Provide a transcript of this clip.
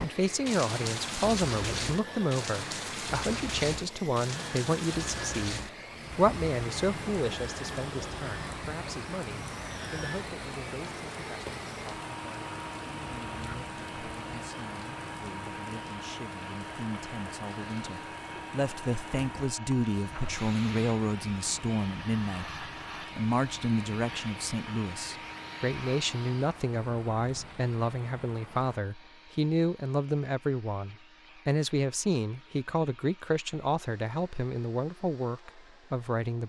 And facing your audience, pause a moment and look them over. 100 chances to 1, they want you to succeed. What man is so foolish as to spend his time, perhaps his money, in the hope that he will raise his investment? In tents all the winter, left the thankless duty of patrolling railroads in the storm at midnight, and marched in the direction of St. Louis. Great nation knew nothing of our wise and loving Heavenly Father. He knew and loved them every one. And as we have seen, he called a Greek Christian author to help him in the wonderful work of writing the